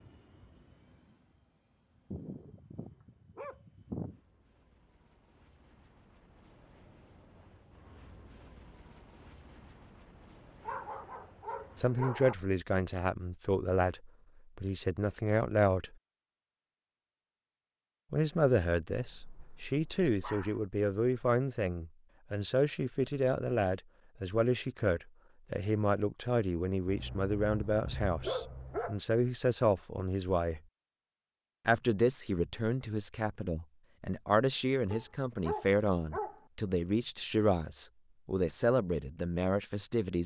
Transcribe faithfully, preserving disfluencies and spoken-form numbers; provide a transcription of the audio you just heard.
Something dreadful is going to happen, thought the lad, but he said nothing out loud. When his mother heard this, she too thought it would be a very fine thing, and so she fitted out the lad as well as she could, that he might look tidy when he reached Mother Roundabout's house, and so he set off on his way. After this he returned to his capital, and Ardashir and his company fared on, till they reached Shiraz, where they celebrated the marriage festivities